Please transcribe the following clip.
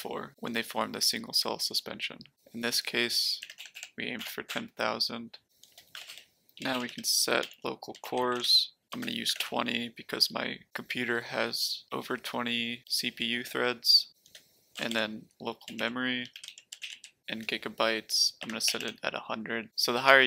for when they formed a single cell suspension. In this case, we aimed for 10,000. Now we can set local cores. I'm going to use 20 because my computer has over 20 CPU threads. And then local memory and gigabytes, I'm going to set it at 100. So the higher